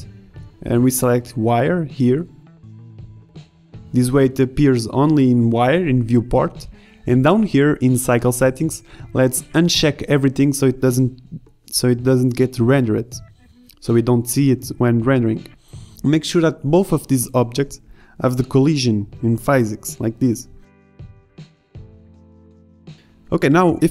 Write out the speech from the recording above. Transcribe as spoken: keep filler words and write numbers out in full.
and we select wire here. This way it appears only in wire in viewport, and down here in cycle settings, let's uncheck everything so it doesn't so it doesn't get rendered, so we don't see it when rendering. Make sure that both of these objects have the collision in physics like this. Okay, now if